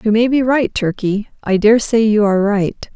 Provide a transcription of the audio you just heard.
"You may be right, Turkey. I dare say you are right.